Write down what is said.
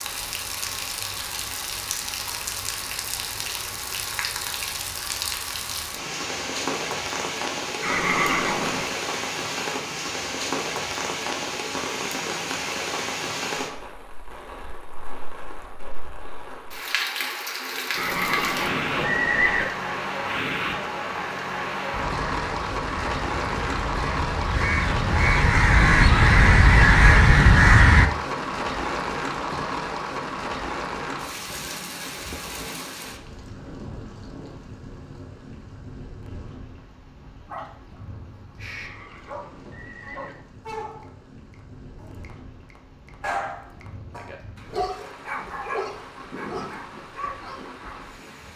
(no speech)